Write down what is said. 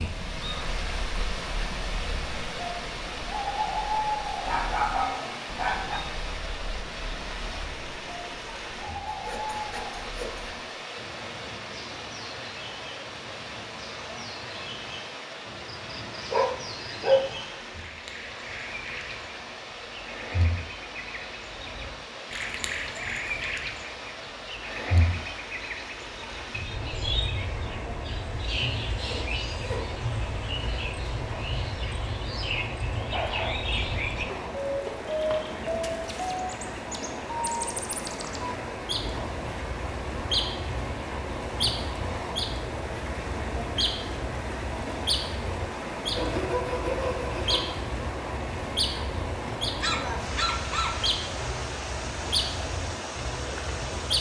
(no speech)